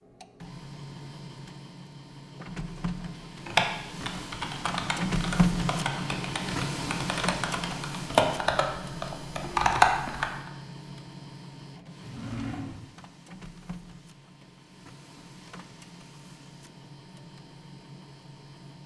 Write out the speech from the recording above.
(no speech)